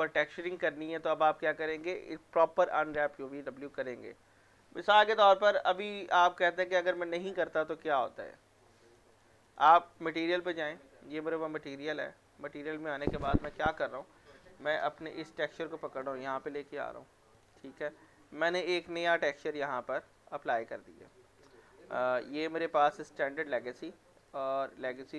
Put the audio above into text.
और टेक्सचरिंग करनी है तो अब आप क्या करेंगे, एक प्रॉपर अनरैप UVW करेंगे। मिसाल के तौर पर अभी आप कहते हैं कि अगर मैं नहीं करता तो क्या होता है, आप मटेरियल पे जाएं, ये मेरे पास मटेरियल है, मटेरियल में आने के बाद मैं क्या कर रहा हूँ, मैं अपने इस टेक्सचर को पकड़ रहा हूँ, यहाँ पे लेके आ रहा हूँ, ठीक है। मैंने एक नया टेक्सचर यहाँ पर अप्लाई कर दिया। ये मेरे पास स्टैंडर्ड लेगेसी और लेगेसी